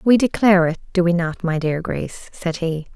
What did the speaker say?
"We declare it, do we not, my dear Grace?" said he.